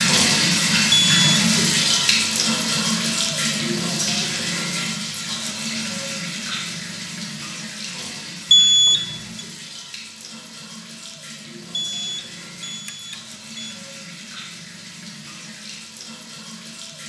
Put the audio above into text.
(no speech)